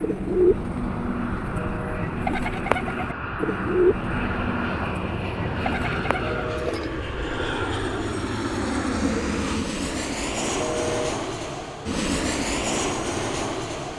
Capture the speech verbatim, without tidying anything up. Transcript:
(no speech)